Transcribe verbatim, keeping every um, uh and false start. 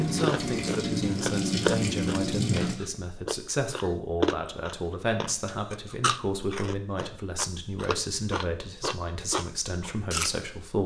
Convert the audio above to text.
Some think that it is in a sense of danger might have made this method successful, or that, at all events, the habit of intercourse with women might have lessened neurosis and diverted his mind to some extent from homosexual thought.